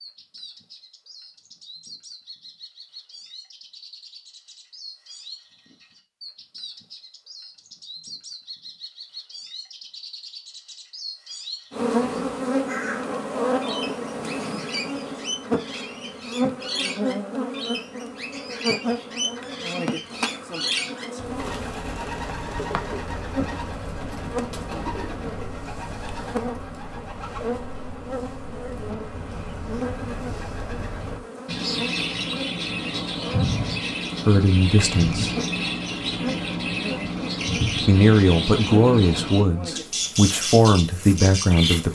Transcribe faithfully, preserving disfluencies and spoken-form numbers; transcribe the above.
Heard in the distance, funereal but glorious woods, which formed the background of the